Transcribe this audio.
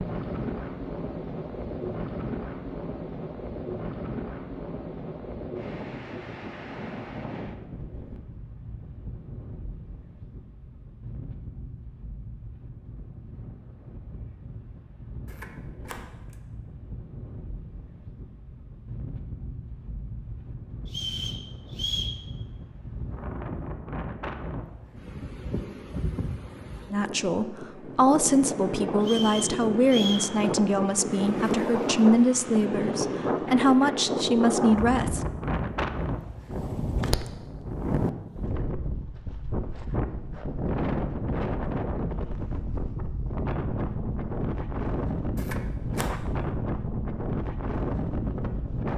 Natural, all sensible people realized how weary Miss Nightingale must be after her tremendous labors, and how much she must need rest.